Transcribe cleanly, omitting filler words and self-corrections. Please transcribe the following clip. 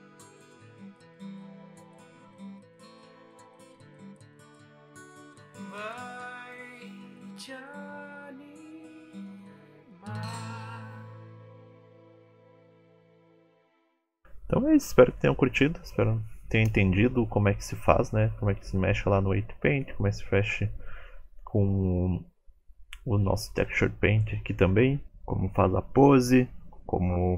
Vai te animar. Então é isso, espero que tenham curtido, espero que tenham entendido como é que se faz, né? Como é que se mexe lá no 8paint, como é que se fecha com o nosso Texture Paint aqui também, como faz a pose, como